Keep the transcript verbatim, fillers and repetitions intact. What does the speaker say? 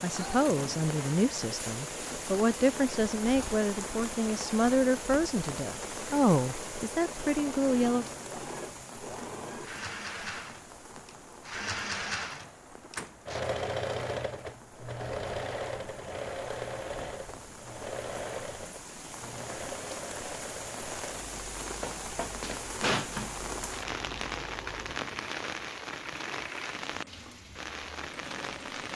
I suppose, under the new system. But what difference does it make whether the poor thing is smothered or frozen to death? Oh, is that pretty little yellow...